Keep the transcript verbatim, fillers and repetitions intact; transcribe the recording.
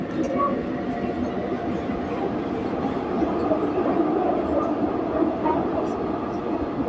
(no speech)